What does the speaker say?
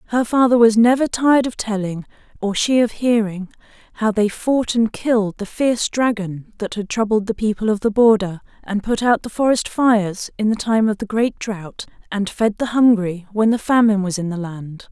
Her father was never tired of telling, or she of hearing, how they fought and killed the fierce dragon that had troubled the people of the border, and put out the forest fires in the time of the great drought, and fed the hungry when the famine was in the land.